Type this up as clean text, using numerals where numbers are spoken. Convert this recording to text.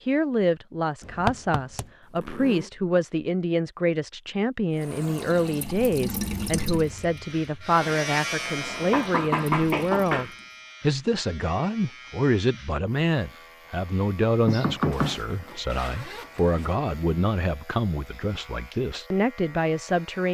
Here lived Las Casas, a priest who was the Indians' greatest champion in the early days and who is said to be the father of African slavery in the New World. "Is this a god, or is it but a man?" "Have no doubt on that score, sir," said I, "for a god would not have come with a dress like this." Connected by a subterranean